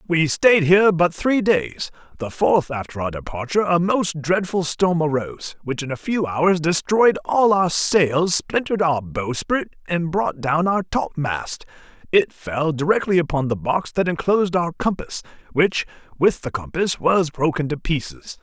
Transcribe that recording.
We stayed here but 3 days. The 4th after our departure, a most dreadful storm arose, which in a few hours destroyed all our sails, splintered our bowsprit, and brought down our topmast. It fell directly upon the box that enclosed our compass, which, with the compass, was broken to pieces.